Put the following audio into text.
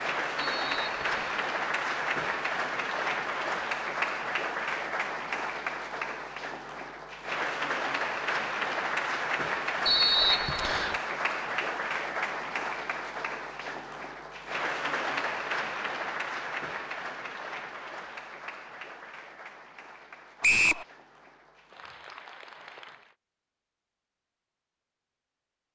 (no speech)